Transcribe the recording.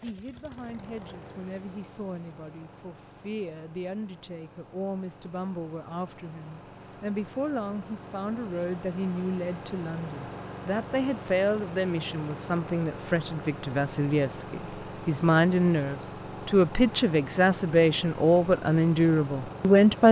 He hid behind hedges whenever he saw anybody, for fear the undertaker or Mr. Bumble were after him, and before long he found a road that he knew led to London. That they had failed of their mission was something that fretted Viktor Vassilyevski, his mind and nerves, to a pitch of exacerbation all but unendurable. He went by